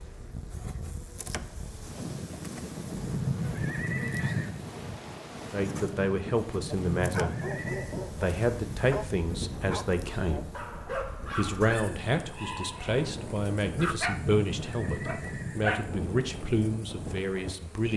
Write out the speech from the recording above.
That they were helpless in the matter. They had to take things as they came. His round hat was displaced by a magnificent burnished helmet, mounted with rich plumes of various brilliant